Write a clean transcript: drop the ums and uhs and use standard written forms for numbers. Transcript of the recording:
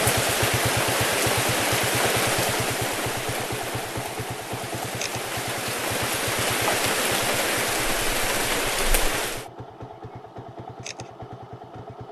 (no speech)